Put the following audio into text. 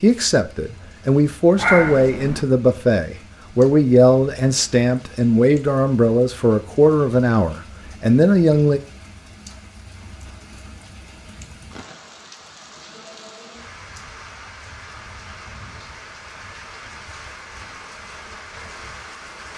He accepted, and we forced our way into the buffet, where we yelled and stamped and waved our umbrellas for a quarter of an hour, and then a young lady